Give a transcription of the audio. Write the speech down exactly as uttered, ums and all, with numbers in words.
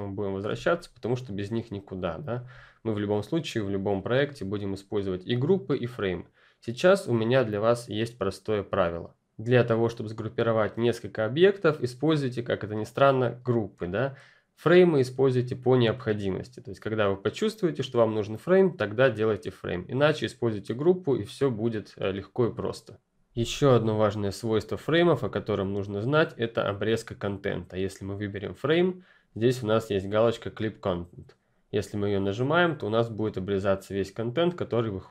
мы будем возвращаться, потому что без них никуда, да. Мы в любом случае, в любом проекте будем использовать и группы, и фреймы. Сейчас у меня для вас есть простое правило. Для того, чтобы сгруппировать несколько объектов, используйте, как это ни странно, группы, да. Фреймы используйте по необходимости. То есть, когда вы почувствуете, что вам нужен фрейм, тогда делайте фрейм. Иначе используйте группу, и все будет легко и просто. Еще одно важное свойство фреймов, о котором нужно знать, это обрезка контента. Если мы выберем фрейм, здесь у нас есть галочка Clip Content. Если мы ее нажимаем, то у нас будет обрезаться весь контент, который